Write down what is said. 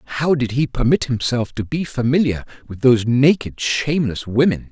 How did he permit himself to be familiar with those naked, shameless women?